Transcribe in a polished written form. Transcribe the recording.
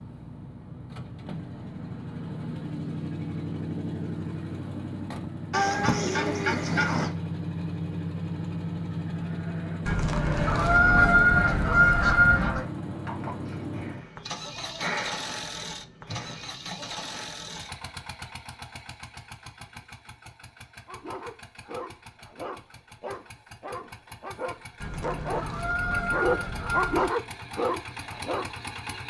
(no speech)